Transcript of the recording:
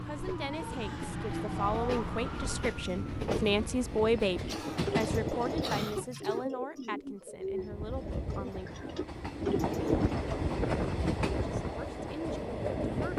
Cousin Dennis Hanks gives the following quaint description of Nancy's boy baby, as reported by Mrs. Eleanor Atkinson in her little book on Lincoln. First engine diverted